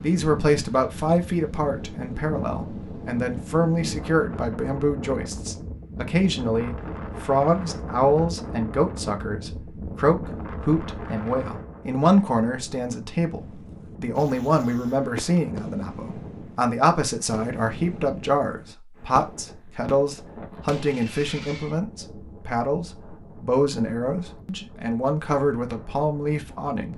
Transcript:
These were placed about 5 feet apart and parallel, and then firmly secured by bamboo joists. Occasionally, frogs, owls, and goat-suckers croak, hoot, and wail. In one corner stands a table, the only one we remember seeing on the Napo. On the opposite side are heaped up jars, pots, kettles, hunting and fishing implements, paddles, bows and arrows, and one covered with a palm leaf awning.